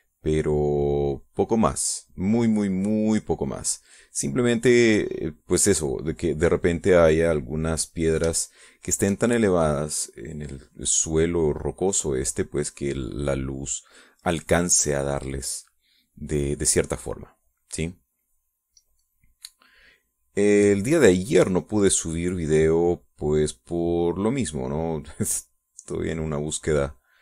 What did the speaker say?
pero poco más, muy poco más. Simplemente, pues eso, de que de repente haya algunas piedras que estén tan elevadas en el suelo rocoso pues que la luz alcance a darles de cierta forma, ¿sí? El día de ayer no pude subir video, pues por lo mismo, ¿no? Estoy en una búsqueda